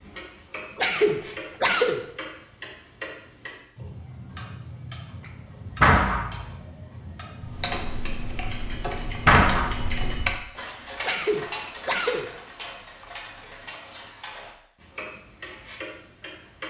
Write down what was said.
(no speech)